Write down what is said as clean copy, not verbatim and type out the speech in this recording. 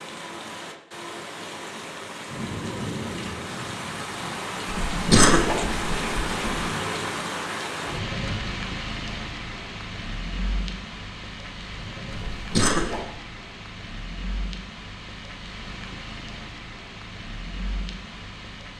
(no speech)